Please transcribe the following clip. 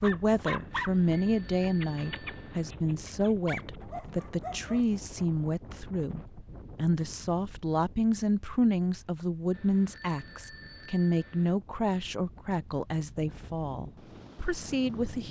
The weather for many a day and night has been so wet that the trees seem wet through, and the soft loppings and prunings of the woodman's axe can make no crash or crackle as they fall. Proceed with the